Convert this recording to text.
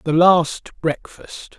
The Last Breakfast.